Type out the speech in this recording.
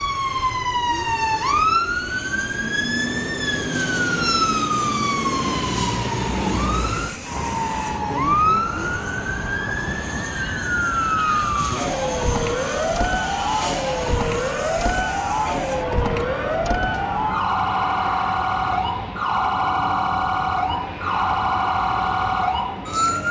(no speech)